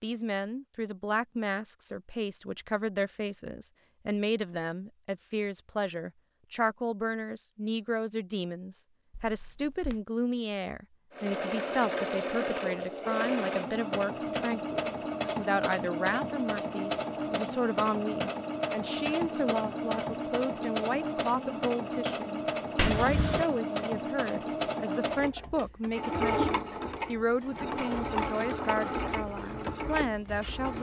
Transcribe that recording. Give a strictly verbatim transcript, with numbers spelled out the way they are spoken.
These men, through the black masks or paste which covered their faces, and made of them, at fear's pleasure, charcoal burners, negroes, or demons, had a stupid and gloomy air, and it could be felt that they perpetrated a crime like a bit of work tranquil, without either wrath or mercy, with a sort of ennui. And she and Sir Launcelot were clothed in white cloth of gold tissue, and right so as ye have heard, as the French book maketh mention. He rode with the queen from Joyous Gard to Carlisle. Land thou shalt